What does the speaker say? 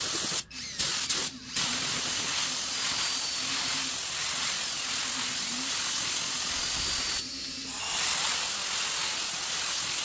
(no speech)